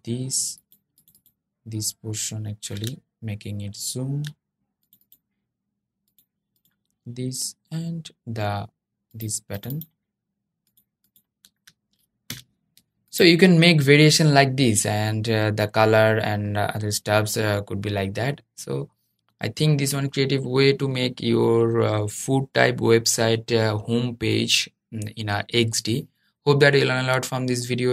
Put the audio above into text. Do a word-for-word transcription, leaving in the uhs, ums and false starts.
this this portion, actually making it zoom, this and the this button. So you can make variation like this, and uh, the color and uh, other stuffs uh, could be like that. So I think this one creative way to make your uh, food type website uh, home page in a X D. Hope that you learn a lot from this video.